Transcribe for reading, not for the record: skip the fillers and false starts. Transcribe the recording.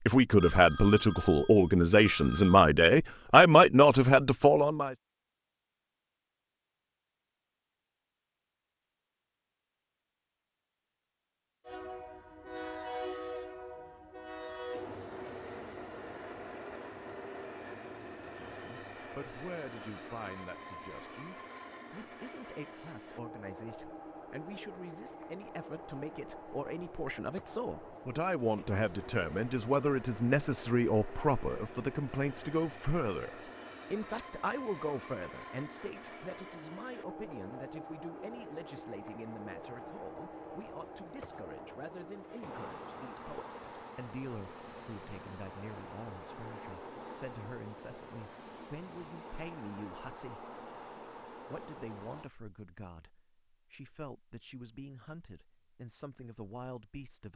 If we could have had political organizations in my day, I might not have had to fall on my... But where did you find that suggestion? This isn't a class organization, and we should resist any effort to make it, or any portion of it, so. What I want to have determined is whether it is necessary or proper for the complaints to go further. In fact, I will go further and state that it is my opinion that if we do any legislating in the matter at all, we ought to discourage rather than encourage these poets. And Dealer, who had taken back nearly all his furniture, said to her incessantly, "When will you pay me, you hussy?" What did they want of her, good God? She felt that she was being hunted, and something of the wild beast